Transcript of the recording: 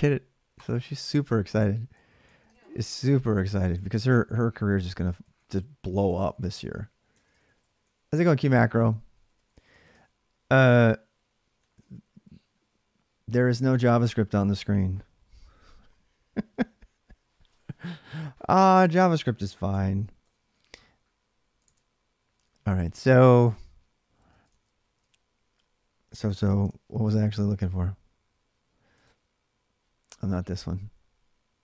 Get it? So she's super excited. Is super excited because her career is just gonna blow up this year. How's it going, Key Macro? There is no JavaScript on the screen. JavaScript is fine. All right, so what was I actually looking for? I'm not this one.